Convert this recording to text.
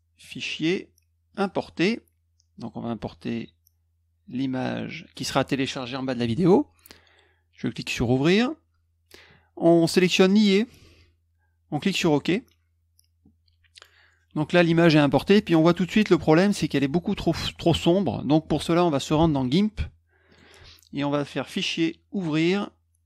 fichier, importer. Donc on va importer l'image qui sera téléchargée en bas de la vidéo. Je clique sur ouvrir. On sélectionne nier. On clique sur OK. Donc là l'image est importée, puis on voit tout de suite le problème, c'est qu'elle est beaucoup trop sombre. Donc pour cela on va se rendre dans GIMP et on va faire fichier, ouvrir,